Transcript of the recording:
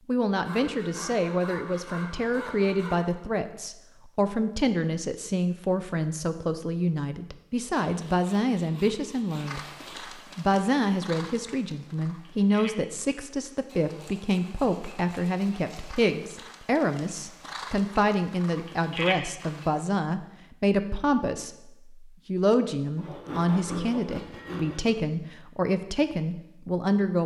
We will not venture to say whether it was from terror created by the threats, or from tenderness at seeing 4 friends so closely united. Besides, Bazin is ambitious and learned. Bazin has read history, gentlemen. He knows that Sixtus V became pope after having kept pigs. Aramis, confiding in the address of Bazin, made a pompous eulogium on his candidate. Be taken, or if taken, will undergo